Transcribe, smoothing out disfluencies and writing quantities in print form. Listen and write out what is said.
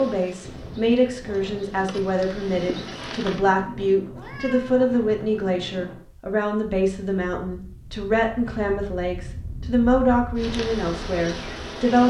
Base made excursions as the weather permitted to the Black Butte, to the foot of the Whitney Glacier, around the base of the mountain, to Rhett and Klamath Lakes, to the Modoc region and elsewhere, developed